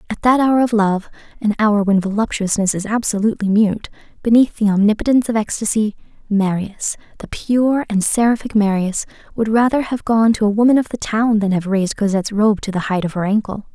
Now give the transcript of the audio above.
At that hour of love, an hour when voluptuousness is absolutely mute, beneath the omnipotence of ecstasy, Marius, the pure and seraphic Marius, would rather have gone to a woman of the town than have raised Cosette's robe to the height of her ankle.